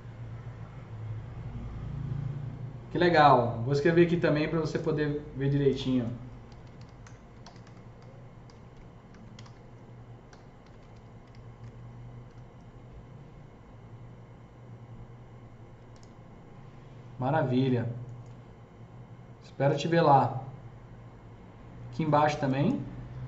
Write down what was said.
Que legal. Vou escrever aqui também para você poder ver direitinho. Maravilha. Espero te ver lá. Aqui embaixo também.